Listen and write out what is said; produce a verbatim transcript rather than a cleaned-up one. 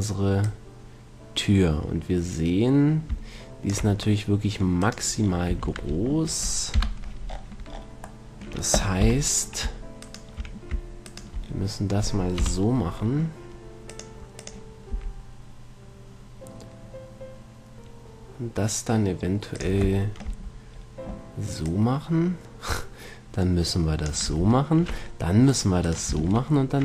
unsere Tür. Und wir sehen, die ist natürlich wirklich maximal groß. Das heißt, wir müssen das mal so machen. Und das dann eventuell so machen. Dann müssen wir das so machen. Dann müssen wir das so machen und dann